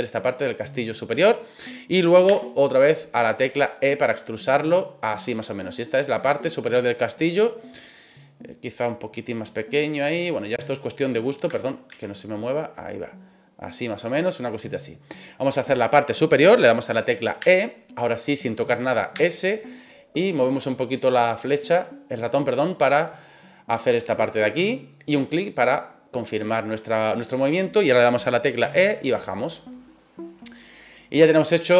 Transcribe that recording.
esta parte del castillo superior y luego otra vez a la tecla E para extrusarlo, así más o menos. Y esta es la parte superior del castillo, quizá un poquitín más pequeño ahí. Bueno, ya esto es cuestión de gusto, perdón, que no se me mueva, ahí va. Así más o menos, una cosita así. Vamos a hacer la parte superior, le damos a la tecla E, ahora sí, sin tocar nada, S, y movemos un poquito la flecha, el ratón, perdón, para hacer esta parte de aquí, y un clic para confirmar nuestro movimiento, y ahora le damos a la tecla E y bajamos. Y ya tenemos hecho